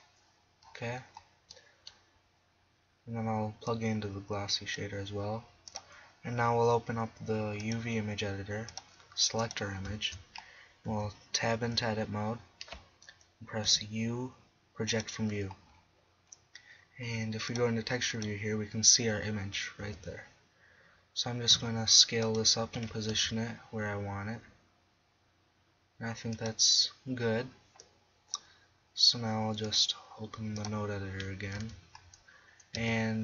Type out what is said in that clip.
Okay, and then I'll plug into the glossy shader as well. And now we'll open up the UV image editor, select our image, we'll tab into edit mode, and press U, project from view. And if we go into texture view here, we can see our image right there. So I'm just going to scale this up and position it where I want it. And I think that's good. So now I'll just open the node editor again. And